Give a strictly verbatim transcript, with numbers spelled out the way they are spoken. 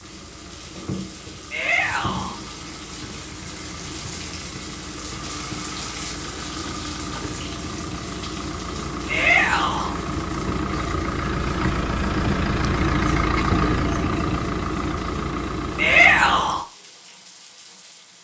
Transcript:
(no speech)